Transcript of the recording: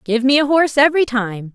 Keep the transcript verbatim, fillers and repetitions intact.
Give me a horse every time.